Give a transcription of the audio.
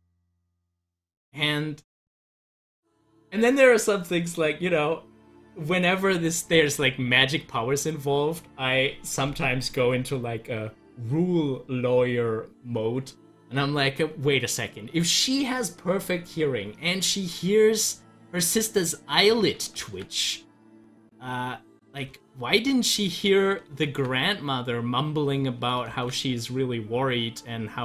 And then there are some things like, you know, whenever there's like magic powers involved, I sometimes go into like a rule lawyer mode. And I'm like, wait a second. If she has perfect hearing and she hears her sister's eyelid twitch, like, why didn't she hear the grandmother mumbling about how she's really worried and how